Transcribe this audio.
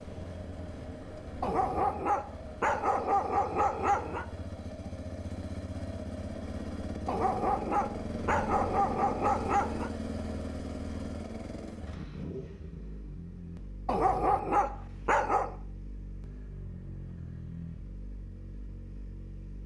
(no speech)